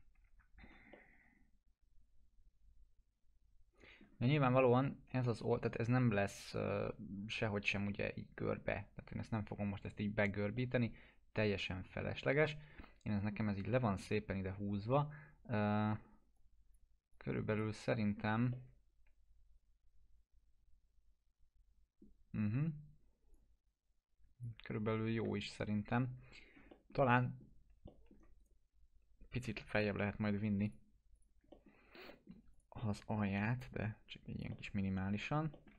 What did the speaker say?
De nyilvánvalóan ez az tehát ez nem lesz sehogy sem ugye így görbe. Tehát én ezt nem fogom most ezt így begörbíteni. Teljesen felesleges. Nekem ez így le van szépen ide húzva. Körülbelül szerintem... Körülbelül jó is szerintem. Talán picit feljebb lehet majd vinni az alját, de csak egy ilyen kis minimálisan.